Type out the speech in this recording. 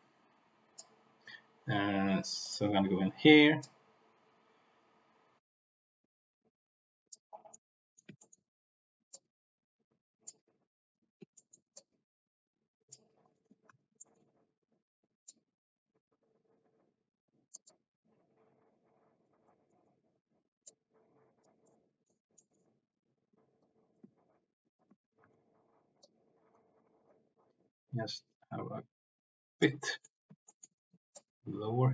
So I'm going to go in here. Just have a bit lower